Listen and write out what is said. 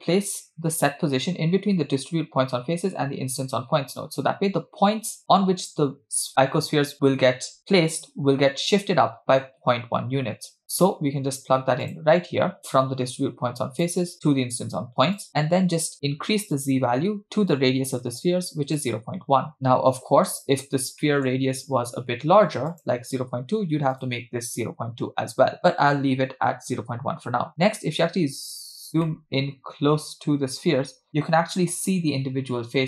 place the set position in between the distribute points on faces and the instance on points node. So that way the points on which the icospheres will get placed will get shifted up by 0.1 units. So we can just plug that in right here from the distribute points on faces to the instance on points, and then just increase the z value to the radius of the spheres, which is 0.1. Now, of course, if the sphere radius was a bit larger, like 0.2, you'd have to make this 0.2 as well, but I'll leave it at 0.1 for now. Next, if you actually zoom in close to the spheres, you can actually see the individual faces.